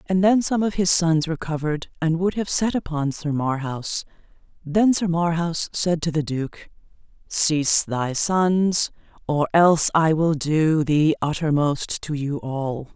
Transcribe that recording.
And then some of his sons recovered, and would have set upon Sir Marhaus. Then Sir Marhaus said to the Duke, "Cease thy sons, or else I will do the uttermost to you all."